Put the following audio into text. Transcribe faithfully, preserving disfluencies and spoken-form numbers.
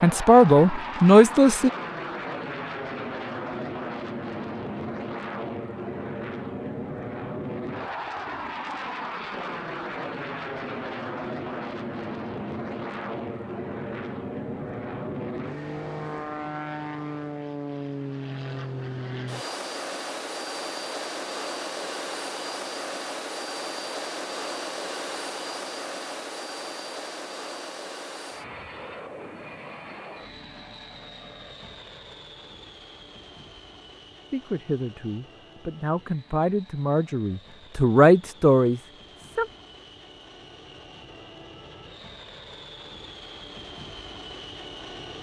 and Spargo noiselessly secret hitherto, but now confided to Marjorie to write stories. Some